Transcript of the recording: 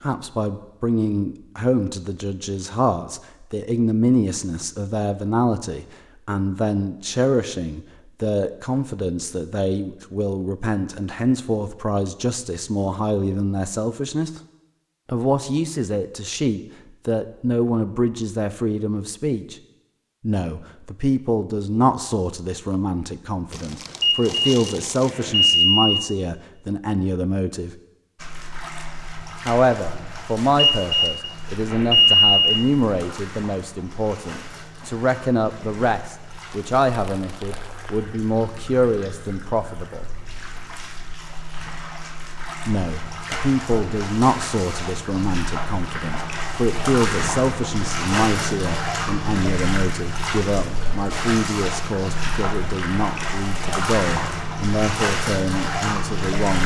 perhaps by bringing home to the judge's heart the ignominiousness of their venality, and then cherishing the confidence that they will repent and henceforth prize justice more highly than their selfishness? Of what use is it to sheep that no one abridges their freedom of speech? No, the people does not soar to this romantic confidence, for it feels that selfishness is mightier than any other motive. However, for my purpose, it is enough to have enumerated the most important. To reckon up the rest, which I have omitted, would be more curious than profitable. No, the people does not soar to this romantic confidence, for it feels that selfishness is mightier than any other motive. Give up my previous course because it does not lead to the goal, and therefore turn out of the wrong